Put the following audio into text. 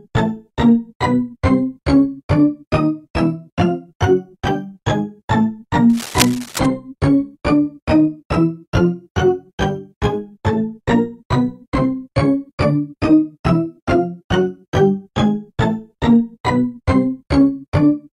(no speech)